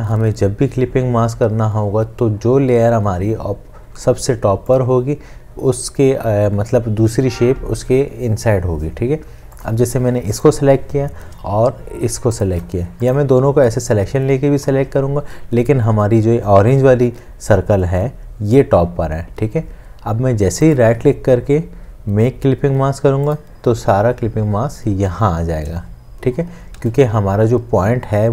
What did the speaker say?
हमें जब भी क्लिपिंग मास्क करना होगा तो जो लेयर हमारी सबसे टॉप पर होगी उसके मतलब दूसरी शेप उसके इनसाइड होगी, ठीक है। अब जैसे मैंने इसको सेलेक्ट किया और इसको सेलेक्ट किया, या मैं दोनों को ऐसे सिलेक्शन लेके भी सेलेक्ट करूँगा, लेकिन हमारी जो ऑरेंज वाली सर्कल है ये टॉप पर है, ठीक है। अब मैं जैसे ही राइट क्लिक करके मेक क्लिपिंग मास्क करूँगा तो सारा क्लिपिंग मास्क यहाँ आ जाएगा, ठीक है, क्योंकि हमारा जो पॉइंट है